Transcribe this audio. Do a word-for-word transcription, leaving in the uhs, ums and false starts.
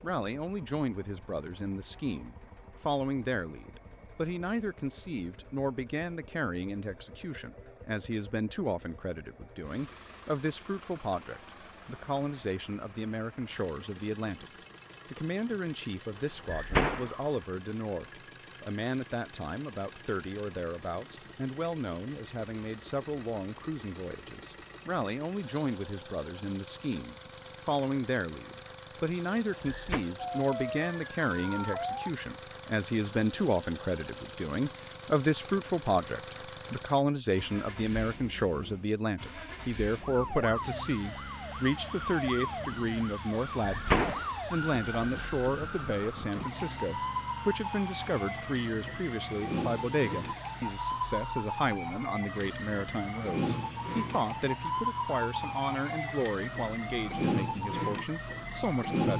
Raleigh only joined with his brothers in the scheme, following their lead, but he neither conceived nor began the carrying and execution, as he has been too often credited with doing, of this fruitful project, the colonization of the American shores of the Atlantic. The commander-in-chief of this squadron was Oliver de Noort, a man at that time about thirty or thereabouts, and well known as having made several long cruising voyages. Raleigh only joined with his brothers in the scheme, following their lead, but he neither conceived nor began the carrying and execution, as he has been too often credited with doing, of this fruitful project, the colonization of the American shores of the Atlantic. He therefore put out to sea, reached the thirty-eighth degree of north latitude, and landed on the shore of the Bay of San Francisco, which had been discovered three years previously by Bodega. He's a success as a highwayman on the great maritime roads. He thought that if he could acquire some honor and glory while engaged in making his fortune, so much the better.